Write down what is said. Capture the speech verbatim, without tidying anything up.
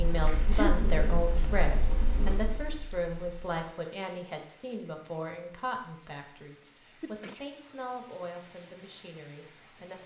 females spun their own threads, and the first room was like what Annie had seen before in cotton factories, with a faint smell of oil from the machinery, and a